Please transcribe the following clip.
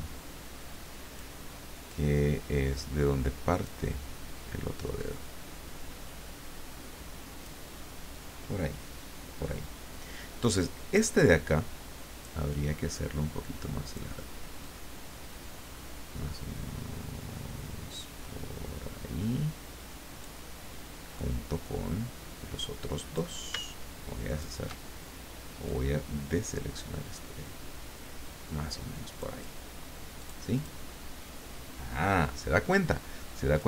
que es de donde parte el otro dedo. Por ahí, por ahí. Entonces, este de acá habría que hacerlo un poquito más largo. Más o menos por ahí, junto con los otros dos. Voy a deseleccionar este, más o menos por ahí. ¿Sí? Ah, ¿se da cuenta?